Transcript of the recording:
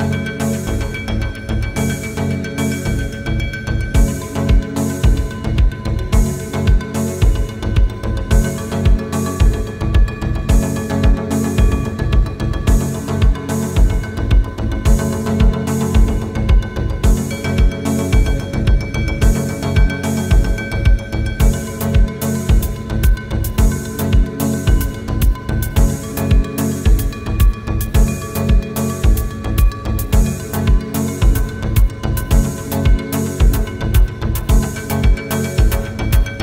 (no speech)